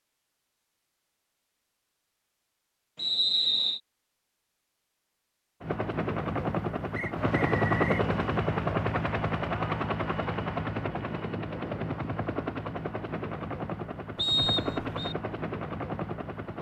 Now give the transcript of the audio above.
(no speech)